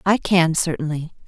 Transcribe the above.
I can, certainly.